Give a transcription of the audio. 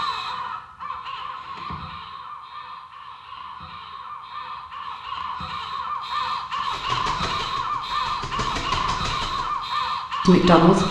McDonald's.